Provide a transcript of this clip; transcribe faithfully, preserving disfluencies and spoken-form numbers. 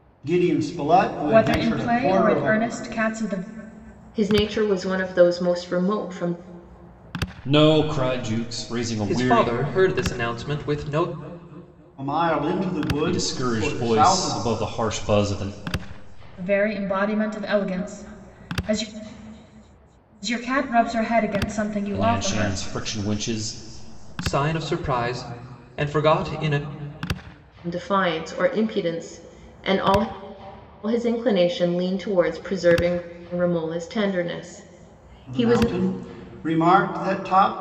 Gideon Spilett, who whether in play or with earnest, cats of the... His nature was one of those most remote from... No, cried Jukes, raising a His weary... His father heard this announcement with no... A mile into the woods, a discouraged voice south above the harsh buzz of the... The very embodiment of elegance. As, you, as your cat rubs her head against something you offer her... friction winches. Sign of surprise, and forgot in a... defiance or impudence, and all his inclination leaned towards preserving Romola's tenderness. He was remarked that top